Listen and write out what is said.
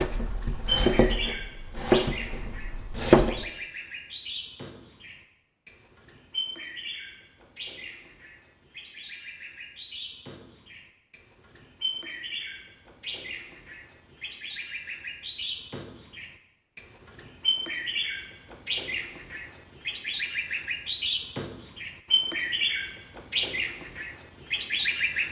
(no speech)